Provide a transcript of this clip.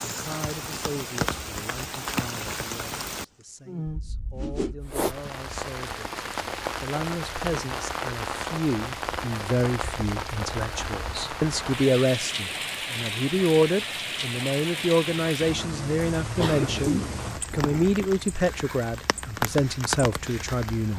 side of the Soviets were like a fire, the same as all the Allied soldiers. The landless peasants and a few, very few intellectuals. Zelensky will be arrested, and that he be ordered, in the name of the organisations hereinafter mentioned, to come immediately to Petrograd and present himself to the tribunal.